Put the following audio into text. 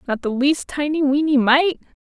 Not the least tiny weeny mite.